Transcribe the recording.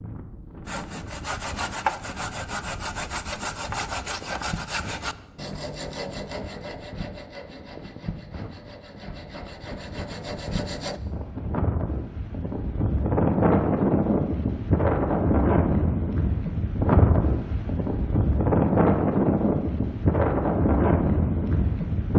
(no speech)